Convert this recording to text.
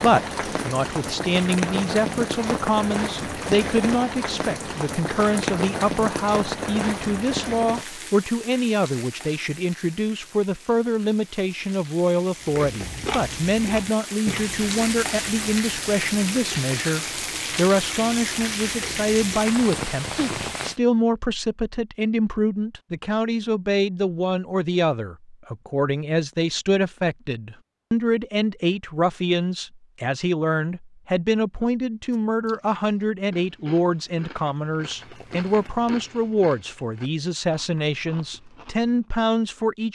But, notwithstanding these efforts of the Commons, they could not expect the concurrence of the Upper House either to this law or to any other which they should introduce for the further limitation of royal authority. But men had not leisure to wonder at the indiscretion of this measure. Their astonishment was excited by new attempts, still more precipitate and imprudent. The counties obeyed the one or the other, according as they stood affected. 108 ruffians, as he learned, had been appointed to murder 108 lords and commoners, and were promised rewards for these assassinations, £10 for each